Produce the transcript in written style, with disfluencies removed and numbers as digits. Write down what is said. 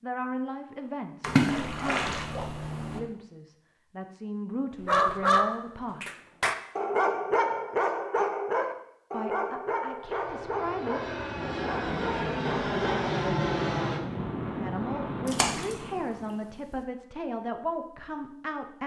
There are in life events, glimpses that seem brutally to bring all apart. I can't describe it. Animal with 3 hairs on the tip of its tail that won't come out.